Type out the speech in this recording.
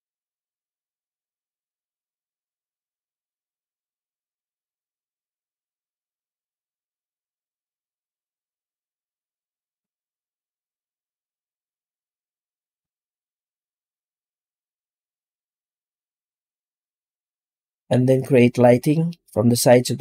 And then create lighting from the sides of